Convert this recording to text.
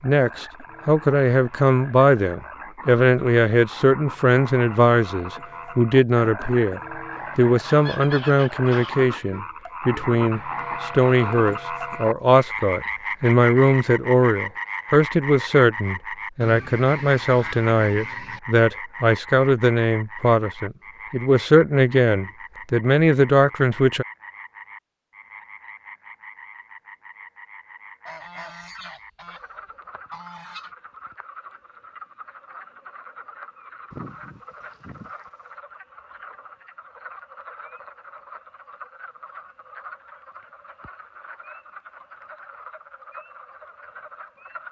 Next, how could I have come by them? Evidently I had certain friends and advisors who did not appear. There was some underground communication between Stonyhurst, or Oscott, and my rooms at Oriel. First it was certain, and I could not myself deny it, that I scouted the name Protestant. It was certain again that many of the doctrines which